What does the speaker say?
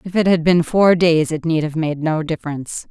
If it had been 4 days, it need have made no difference.